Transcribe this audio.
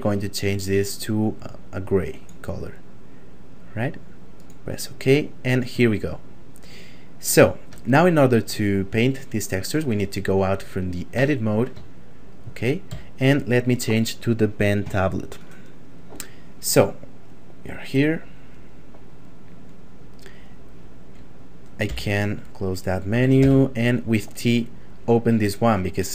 going to change this to a gray color, right? Press OK, and here we go. So now in order to paint these textures, we need to go out from the edit mode, okay, and let me change to the pen tablet. So we are here. I can close that menu and with T open this one because